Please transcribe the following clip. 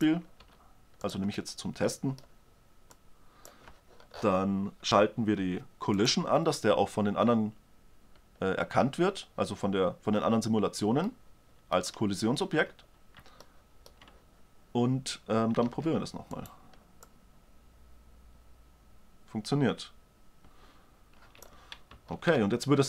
Beispiel, also nehme ich jetzt zum Testen, dann schalten wir die Collision an, dass der auch von den anderen erkannt wird, also von den anderen Simulationen als Kollisionsobjekt. Und dann probieren wir das nochmal. Funktioniert. Okay, und jetzt würde